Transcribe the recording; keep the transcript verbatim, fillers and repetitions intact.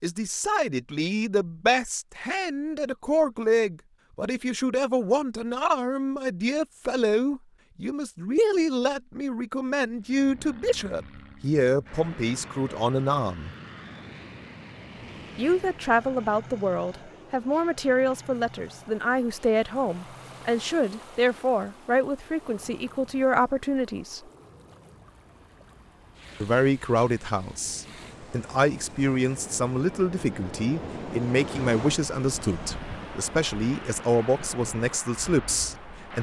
is decidedly the best hand at a cork leg. But if you should ever want an arm, my dear fellow, you must really let me recommend you to Bishop." Here Pompey screwed on an arm. "You that travel about the world have more materials for letters than I who stay at home, and should, therefore, write with frequency equal to your opportunities." A very crowded house, and I experienced some little difficulty in making my wishes understood, especially as our box was next to Slips,